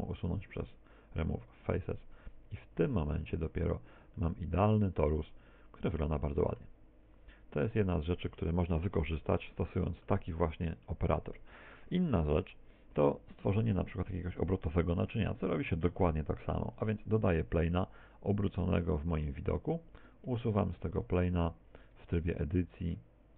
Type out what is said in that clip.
usunąć przez Remove Faces i w tym momencie dopiero mam idealny torus, który wygląda bardzo ładnie. To jest jedna z rzeczy, które można wykorzystać, stosując taki właśnie operator. Inna rzecz to stworzenie na przykład jakiegoś obrotowego naczynia, co robi się dokładnie tak samo, a więc dodaję plane'a obróconego w moim widoku, usuwam z tego plane'a w trybie edycji